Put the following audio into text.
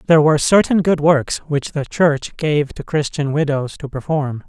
There were certain good works which the Church gave to Christian widows to perform.